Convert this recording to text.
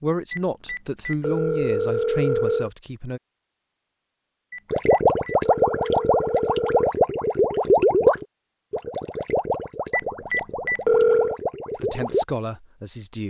were it not that through long years I have trained myself to keep an open. The 10th scholar as his due.